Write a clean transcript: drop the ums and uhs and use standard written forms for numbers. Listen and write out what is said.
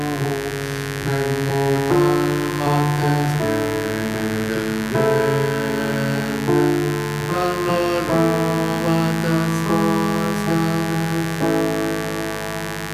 (no speech)